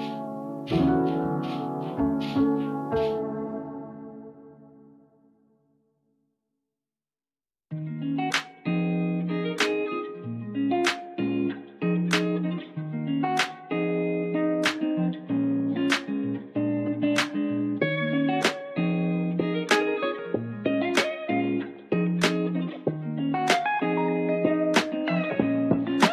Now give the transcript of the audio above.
(no speech)